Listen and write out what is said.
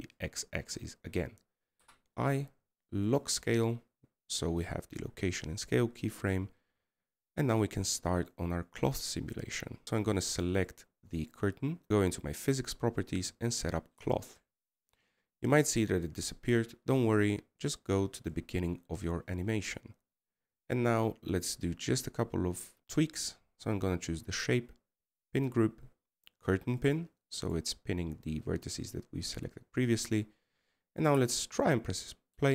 the x-axis again. I lock scale, so we have the location and scale keyframe, and now we can start on our cloth simulation. So I'm going to select the curtain, go into my physics properties and set up cloth. You might see that it disappeared. Don't worry, just go to the beginning of your animation. And now let's do just a couple of tweaks. So I'm going to choose the shape, pin group, curtain pin. So it's pinning the vertices that we selected previously. And now let's try and press play.